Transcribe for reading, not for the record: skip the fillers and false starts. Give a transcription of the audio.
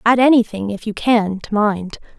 Add anything, if you can, to mind.